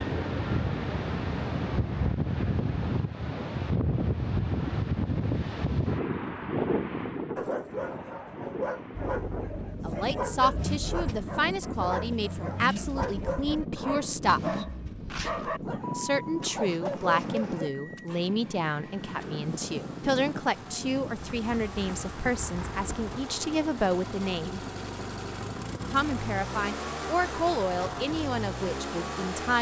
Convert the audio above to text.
A light, soft tissue of the finest quality made from absolutely clean, pure stuff. Certain true black and blue lay me down and cut me in two. Children collect 200 or 300 names of persons, asking each to give a bow with the name. Common paraffine or coal oil, any one of which would in time